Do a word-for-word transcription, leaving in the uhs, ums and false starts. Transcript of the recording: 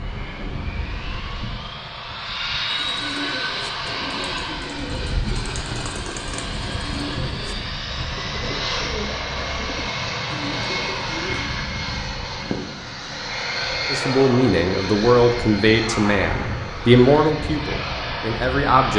Meaning of the world conveyed to man, the immortal pupil in every object